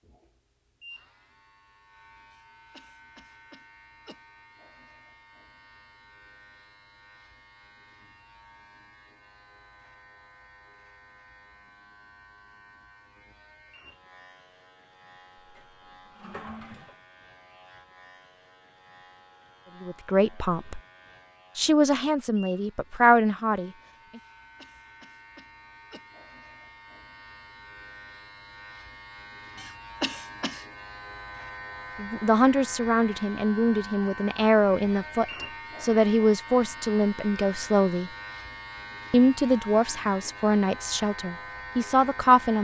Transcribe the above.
With great pomp. She was a handsome lady, but proud and haughty. The hunters surrounded him and wounded him with an arrow in the foot, so that he was forced to limp and go slowly. He came to the dwarf's house for a night's shelter. He saw the coffin on